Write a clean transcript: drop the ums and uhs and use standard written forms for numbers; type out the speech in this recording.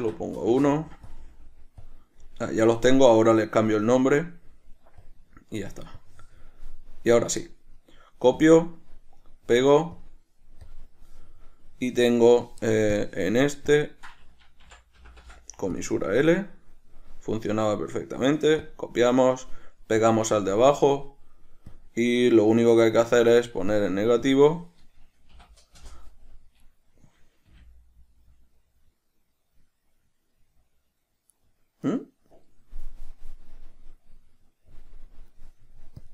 Lo pongo 1. Ya los tengo, ahora le cambio el nombre. Y ya está. Y ahora sí. Copio, pego. Y tengo en este, con misura L, funcionaba perfectamente. Copiamos, pegamos al de abajo. Y lo único que hay que hacer es poner en negativo.